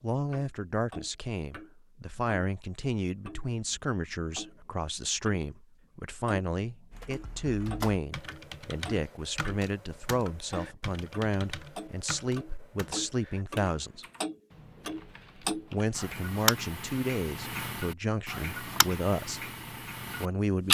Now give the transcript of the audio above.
Long after darkness came, the firing continued between skirmishers across the stream, but finally it too waned, and Dick was permitted to throw himself upon the ground and sleep with the sleeping thousands, whence it can march in 2 days to a junction with us, when we would be